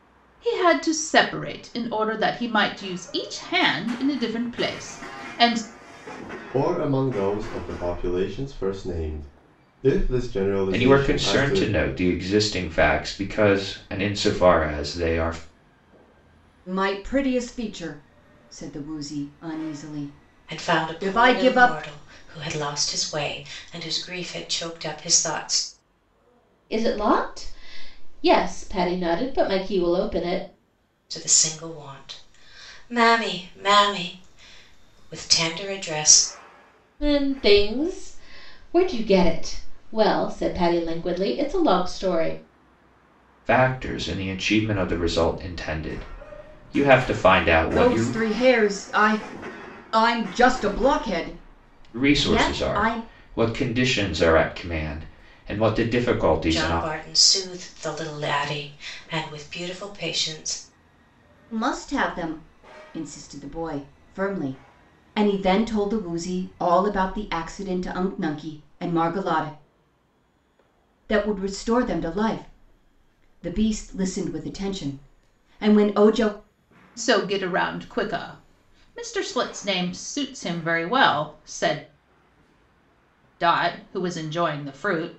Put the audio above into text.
He had to separate in order that he might use each hand in a different place, or among those of the populations first named. If this generalization and you are concerned to note the existing facts because, and insofar as they are... My prettiest feature, said the Woozy uneasily. And found a poor little mortal who had lost his way and whose grief had choked up his thoughts. Is it locked? Yes, Patty nodded, but my key will open it. To the single want. Mammy, Mammy, with tender address. And things? Where'd you get it? Well, said Patty languidly, it's a long story. Factors in the achievement of the result intended. You have to find out what those 3 hairs, I'm just a blockhead. Resources are, what conditions are at command, and what the difficulties are. John Barton soothed the little laddie, and with beautiful patience. Must have them, insisted the boy, firmly. And he then told the Woozy all about the accident to Unk Nunkie and Margolotte that would restore them to life. The beast listened with attention, and when Ojo... So get around quicker. Mr. Slit's name suits him very well, said Dot, who was enjoying the fruit.